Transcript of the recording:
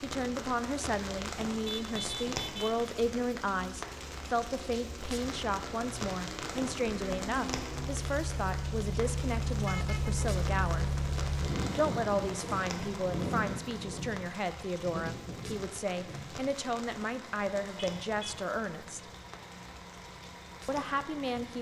She turned upon her suddenly, and meeting her sweet, world-ignorant eyes, felt the faint pain shock once more, and strangely enough, his first thought was a disconnected one of Priscilla Gower. "Don't let all these fine people and fine speeches turn your head, Theodora," he would say, in a tone that might either have been jest or earnest. What a happy man he